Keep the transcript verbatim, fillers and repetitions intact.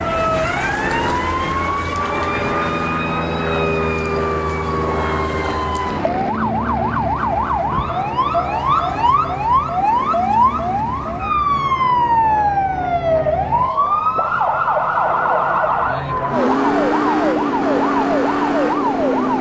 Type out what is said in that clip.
Hai, buongiorno.